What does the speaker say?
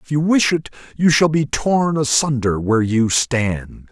If you wish it, you shall be torn asunder where you stand.